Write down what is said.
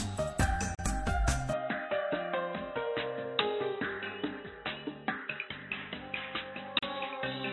(no speech)